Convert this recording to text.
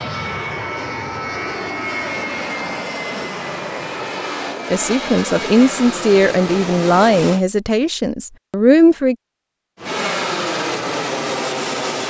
A sequence of insincere and even lying hesitations. Room for